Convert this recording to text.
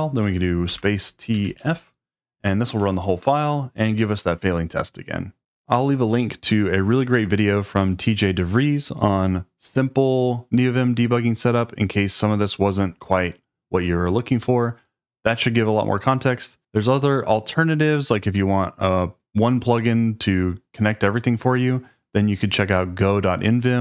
Then we can do space TF, and this will run the whole file and give us that failing test again. I'll leave a link to a really great video from TJ DeVries on simple NeoVim debugging setup in case some of this wasn't quite what you were looking for. That should give a lot more context. There's other alternatives, like if you want one plugin to connect everything for you, then you could check out go.nvim.